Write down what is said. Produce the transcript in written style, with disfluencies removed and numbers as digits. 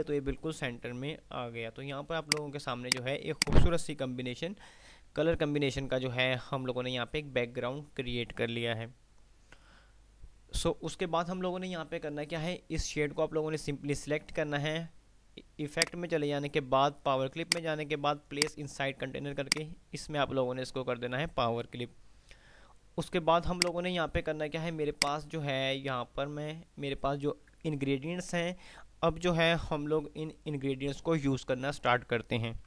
तो ये बिल्कुल सेंटर में आ गया। तो यहाँ पर आप लोगों के सामने जो है एक खूबसूरत सी कम्बिनेशन, कलर कम्बिनेशन का जो है हम लोगों ने यहाँ पे एक बैकग्राउंड क्रिएट कर लिया है। उसके बाद हम लोगों ने यहाँ पे करना क्या है, इस शेड को आप लोगों ने सिंपली सिलेक्ट करना है। इफेक्ट में चले जाने के बाद, पावर क्लिप में जाने के बाद प्लेस इनसाइड कंटेनर करके इसमें आप लोगों ने इसको कर देना है पावर क्लिप। उसके बाद हम लोगों ने यहाँ पे करना क्या है, मेरे पास जो है यहाँ पर मेरे पास जो इंग्रेडिएंट्स हैं, अब जो है हम लोग इन इंग्रेडिएंट्स को यूज़ करना स्टार्ट करते हैं।